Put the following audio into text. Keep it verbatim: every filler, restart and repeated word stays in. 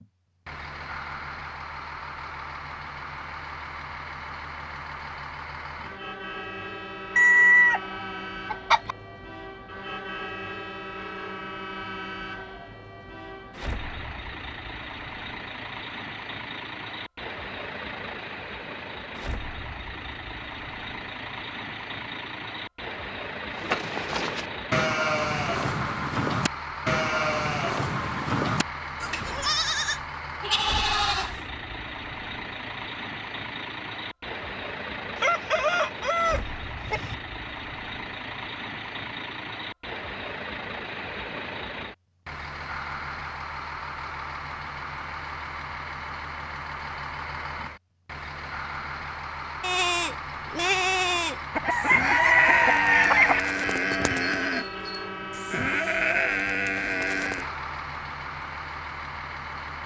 (no speech)